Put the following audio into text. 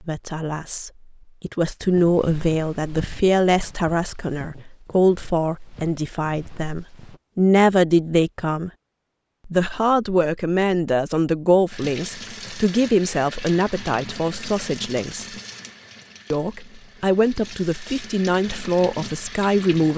But alas, it was to no avail that the fearless Tarasconer called for and defied them. Never did they come. The hard work a man does on the golf links to give himself an appetite for sausage links. In New York, I went up to the 59th floor of a sky removal